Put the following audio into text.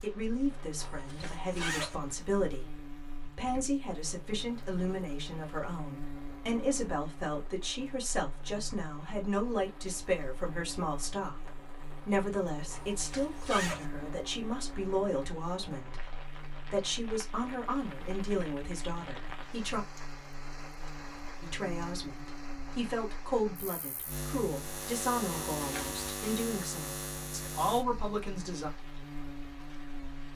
It relieved this friend of a heavy responsibility. Pansy had a sufficient illumination of her own, and Isabel felt that she herself just now had no light to spare from her small stock. Nevertheless, it still clung to her that she must be loyal to Osmond, that she was on her honor in dealing with his daughter. He tried to betray Osmond. He felt cold-blooded, cruel, dishonorable almost in doing so. All Republicans desire